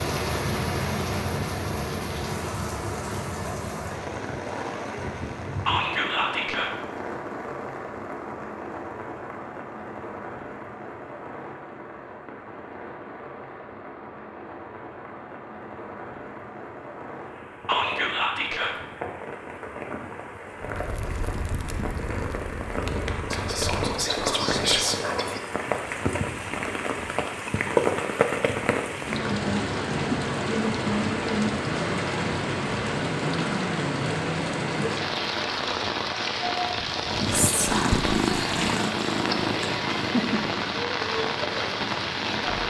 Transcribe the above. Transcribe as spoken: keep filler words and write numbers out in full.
(no speech)